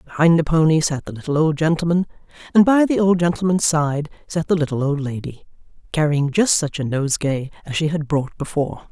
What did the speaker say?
Behind the pony sat the little old gentleman, and by the old gentleman's side sat the little old lady, carrying just such a nosegay as she had brought before.